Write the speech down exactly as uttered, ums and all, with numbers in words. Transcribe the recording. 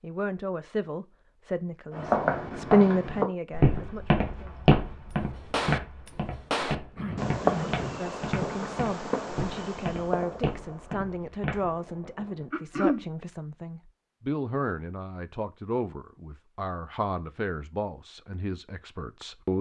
"He weren't o'er civil," said Nicholas, spinning the penny again as much as a choking sob, and she became aware of Dixon standing at her drawers and evidently searching for something. "Bill Hearn and I talked it over with our Han Affairs boss and his experts.